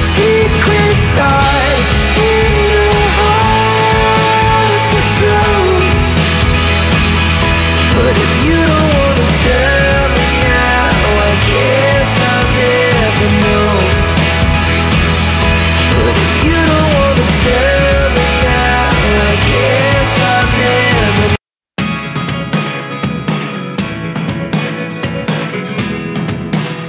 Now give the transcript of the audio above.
Secret start in your heart so slow. But if you don't wanna tell me now, I guess I'll never know. But if you don't wanna tell me now, I guess I'll never know.